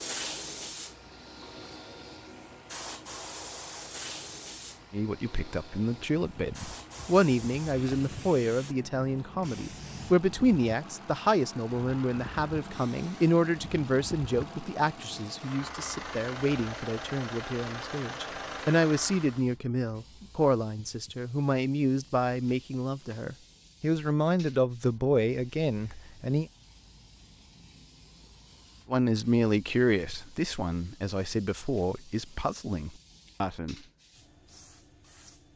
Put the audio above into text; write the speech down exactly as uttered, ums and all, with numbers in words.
What you picked up in the tulip bed. One evening I was in the foyer of the Italian Comedy, where between the acts the highest noblemen were in the habit of coming, in order to converse and joke with the actresses who used to sit there waiting for their turn to appear on the stage; and I was seated near Camille, Coraline's sister, whom I amused by making love to her. He was reminded of the boy again, and he... One is merely curious. This one, as I said before, is puzzling. Martin.